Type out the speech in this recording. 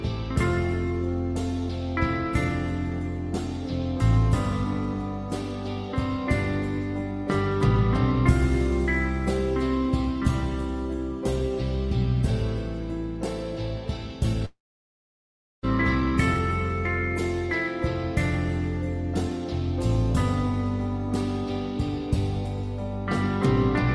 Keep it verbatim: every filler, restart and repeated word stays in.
(no speech)